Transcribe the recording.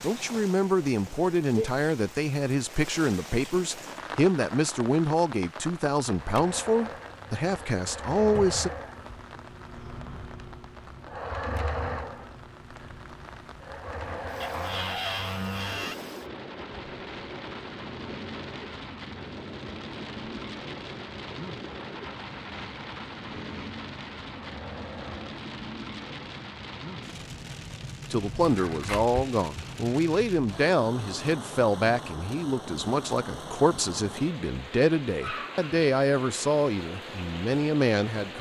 Don't you remember the imported entire that they had his picture in the papers? Him that Mr. Windhall gave 2,000 pounds for? The half-caste always said... till the plunder was all gone. When we laid him down, his head fell back and he looked as much like a corpse as if he'd been dead a day. That day I ever saw either. Many a man had